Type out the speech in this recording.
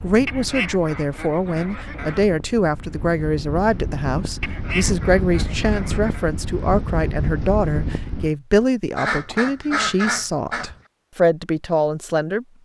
Great was her joy, therefore, when, a day or two after the Gregorys arrived at the house, Mrs. Gregory's chance reference to Arkwright and her daughter gave Billy the opportunity she sought. Fred to be tall and slender,